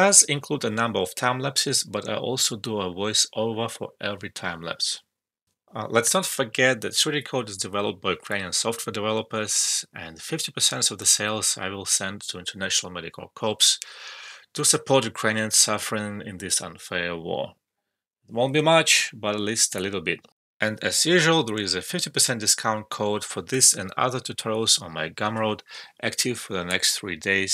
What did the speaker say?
does include a number of time lapses, but I also do a voiceover for every time lapse. Let's not forget that 3D Code is developed by Ukrainian software developers, and 50% of the sales I will send to International Medical Corps to support Ukrainians suffering in this unfair war. It won't be much, but at least a little bit. And as usual, there is a 50% discount code for this and other tutorials on my Gumroad, active for the next 3 days.